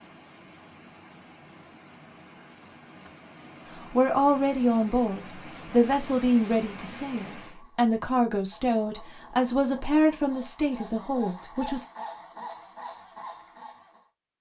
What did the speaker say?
We're already on board, the vessel being ready to sail, and the cargo stowed, as was apparent from the state of the hold, which was